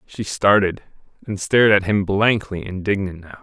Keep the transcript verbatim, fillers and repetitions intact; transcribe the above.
She started and stared at him blankly indignant now.